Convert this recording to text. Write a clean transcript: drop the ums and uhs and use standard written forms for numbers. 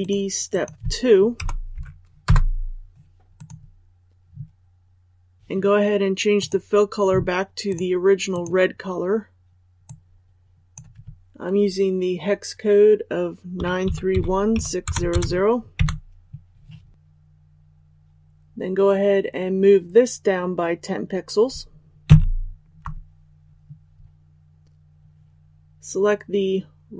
3D step 2 and go ahead and change the fill color back to the original red color. I'm using the hex code of 931600. Then go ahead and move this down by 10 pixels. Select the